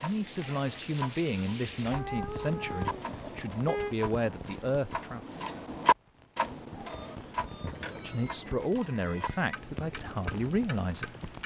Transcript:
Any civilized human being in this 19th century should not be aware that the Earth travels. Such an extraordinary fact that I could hardly realize it.